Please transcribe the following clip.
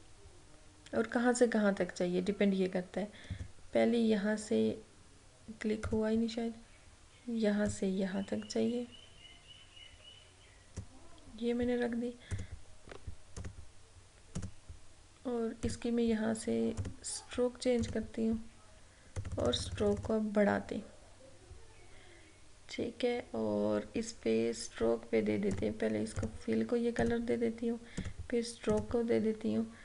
और कहाँ से कहाँ तक चाहिए डिपेंड ये करता है। पहले यहाँ से क्लिक हुआ ही नहीं शायद, यहाँ से यहाँ तक चाहिए, ये मैंने रख दी। और इसकी मैं यहाँ से स्ट्रोक चेंज करती हूँ और स्ट्रोक को अब बढ़ाते, ठीक है। और इस पे स्ट्रोक पे दे देते हैं, पहले इसको फिल को ये कलर दे देती हूँ, फिर स्ट्रोक को दे देती हूँ